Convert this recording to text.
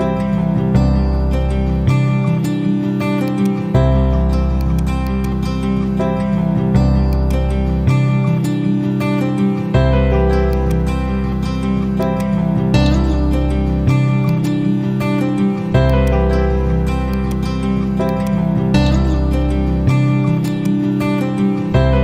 (no speech)